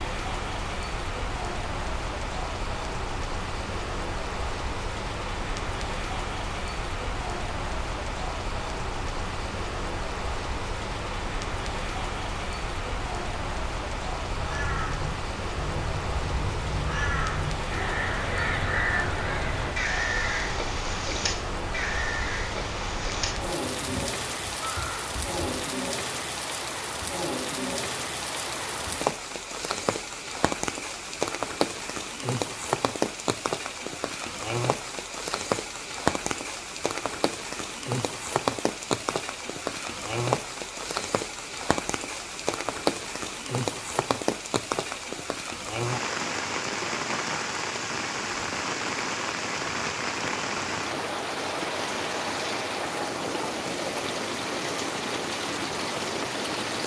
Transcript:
(no speech)